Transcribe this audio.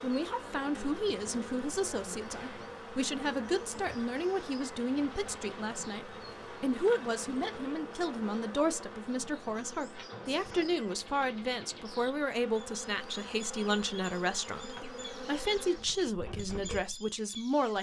When we have found who he is and who his associates are, we should have a good start in learning what he was doing in Pitt Street last night, and who it was who met him and killed him on the doorstep of Mr. Horace Harker. The afternoon was far advanced before we were able to snatch a hasty luncheon at a restaurant. I fancied Chiswick is an address which is more like